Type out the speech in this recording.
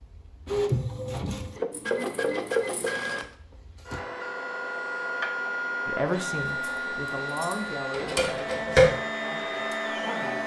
ever seen with a long gallery.